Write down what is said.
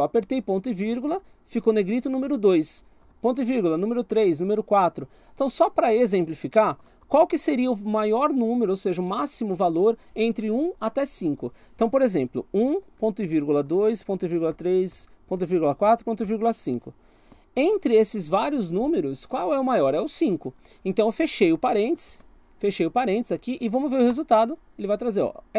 Apertei ponto e vírgula, ficou negrito número 2. Ponto e vírgula, número 3, número 4. Então, só para exemplificar, qual que seria o maior número, ou seja, o máximo valor entre 1 até 5? Então, por exemplo, 1, ponto e vírgula 2, ponto e vírgula 3, ponto e vírgula 4, ponto e vírgula 5. Entre esses vários números, qual é o maior? É o 5. Então, eu fechei o parênteses aqui e vamos ver o resultado. Ele vai trazer, ó,